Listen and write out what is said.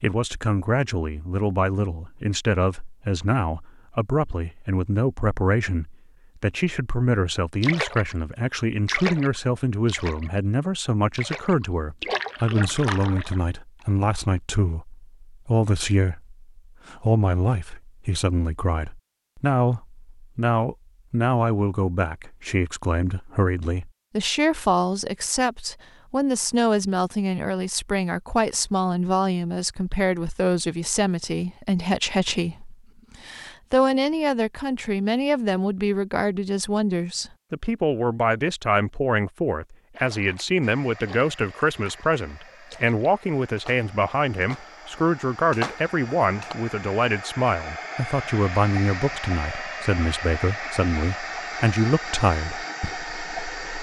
It was to come gradually, little by little, instead of, as now, abruptly and with no preparation. That she should permit herself the indiscretion of actually intruding herself into his room had never so much as occurred to her. "I've been so lonely tonight, and last night too. All this year. All my life," he suddenly cried. Now I will go back," she exclaimed, hurriedly. The sheer falls, except when the snow is melting in early spring, are quite small in volume as compared with those of Yosemite and Hetch Hetchy, though in any other country many of them would be regarded as wonders. The people were by this time pouring forth, as he had seen them with the ghost of Christmas present, and walking with his hands behind him, Scrooge regarded every one with a delighted smile. "I thought you were binding your books tonight," said Miss Baker, suddenly, "and you look tired."